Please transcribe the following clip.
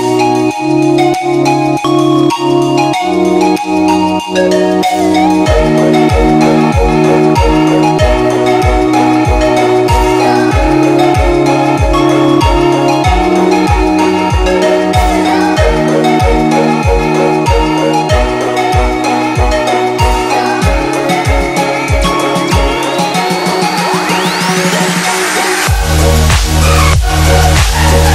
(no speech)